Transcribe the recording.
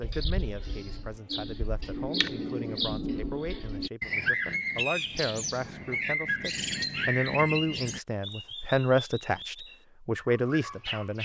A good many of Katie's presents had to be left at home, including a bronze paperweight in the shape of a griffin, a large pair of brass screw candlesticks, and an ormolu inkstand with a pen rest attached, which weighed at least 1.5 pounds.